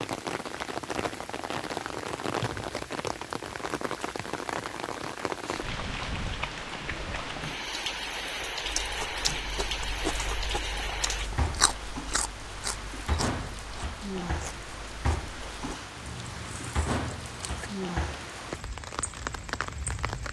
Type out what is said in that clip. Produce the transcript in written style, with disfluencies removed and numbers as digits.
(no speech)